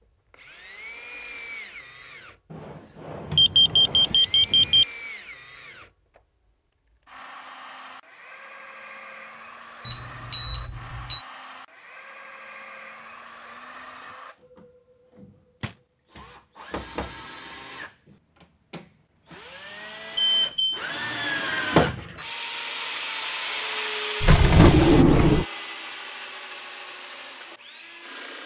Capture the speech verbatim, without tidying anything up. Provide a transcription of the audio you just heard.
(no speech)